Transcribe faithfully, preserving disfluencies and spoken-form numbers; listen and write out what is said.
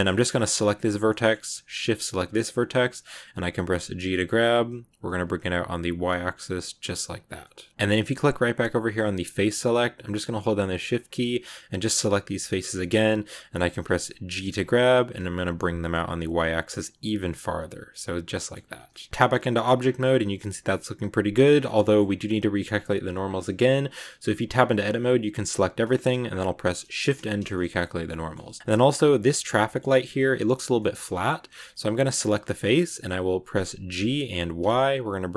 And I'm just going to select this vertex, shift select this vertex, and I can press G to grab. We're going to bring it out on the y-axis just like that. And then if you click right back over here on the face select, I'm just going to hold down the shift key and just select these faces again, and I can press G to grab, and I'm going to bring them out on the y-axis even farther. So just like that. Tap back into object mode, and you can see that's looking pretty good, although we do need to recalculate the normals again. So if you tap into edit mode, you can select everything, and then I'll press shift N to recalculate the normals. And then also this traffic light here, it looks a little bit flat. So I'm going to select the face, and I will press G and Y. We're going to